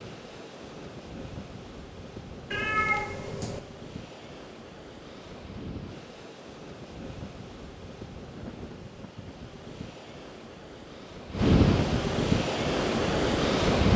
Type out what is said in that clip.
(no speech)